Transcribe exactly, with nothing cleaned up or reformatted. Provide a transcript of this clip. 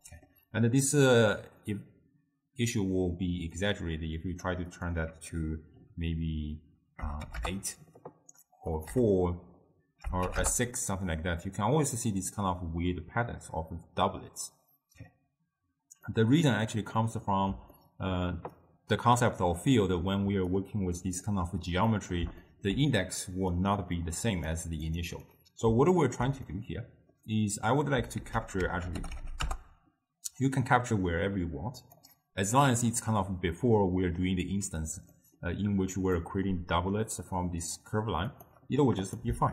Okay. And this uh, if issue will be exaggerated if we try to turn that to maybe uh, eight or four or a six, something like that. You can always see these kind of weird patterns of doublets. Okay. The reason actually comes from uh, the concept of field. When we are working with this kind of geometry, the index will not be the same as the initial. So what we're trying to do here is I would like to capture attribute. You can capture wherever you want, as long as it's kind of before we're doing the instance uh, in which we're creating doublets from this curve line, it will just be fine.